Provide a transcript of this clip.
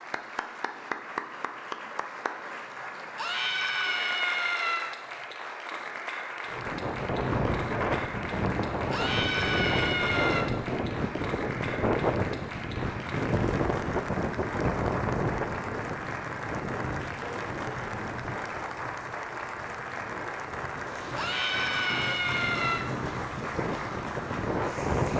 (no speech)